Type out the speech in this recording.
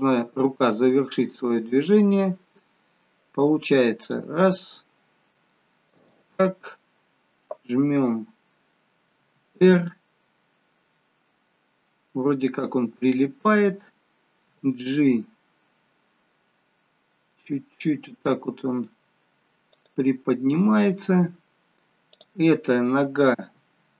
рука завершить свое движение. Получается раз. Так. Жмем R. Вроде как он прилипает. G. Чуть-чуть вот так вот он приподнимается. Эта нога